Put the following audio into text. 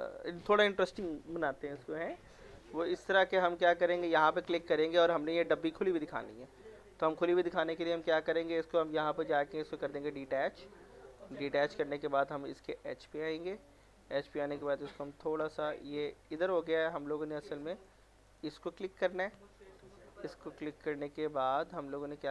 थोड़ा इंटरेस्टिंग बनाते हैं इसको, है वो इस तरह के हम क्या करेंगे, यहाँ पे क्लिक करेंगे और हमने ये डब्बी खुली हुई दिखानी है। तो हम खुली हुई दिखाने के लिए हम क्या करेंगे, इसको हम यहाँ पर जाके इसको कर देंगे डिटैच करने के बाद हम इसके एच पे आएंगे। एच पे आने के बाद इसको हम थोड़ा सा, ये इधर हो गया है, हम लोगों ने असल में इसको क्लिक करना है। इसको क्लिक करने के बाद हम लोगों ने क्या